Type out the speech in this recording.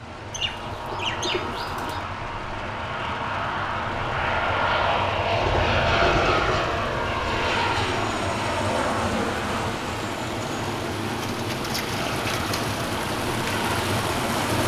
(no speech)